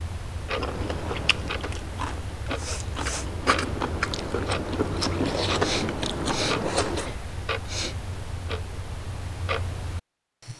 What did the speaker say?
(no speech)